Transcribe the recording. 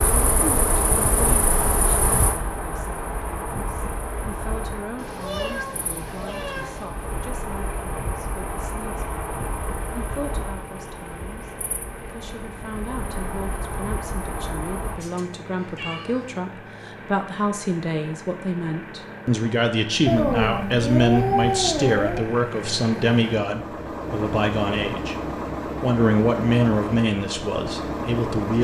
felt her own arms that were going too soft, just like hers, with the sleeves on, and thought about those times, because she had found out in Walker's pronouncing dictionary that belonged to Grandpapa Giltrap about the halcyon days, what they meant. Regard the achievement now as men might stare at the work of some demigod of a bygone age, wondering what manner of man this was, able to wield